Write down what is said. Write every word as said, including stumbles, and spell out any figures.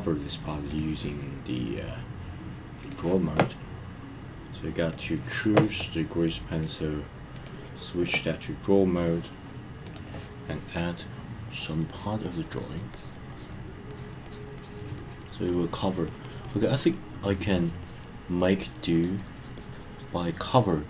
for this part using the, uh, the draw mode. So you got to choose the grease pencil, switch that to draw mode, and add some part of the drawing. So it will cover. Okay, I think I can make do by cover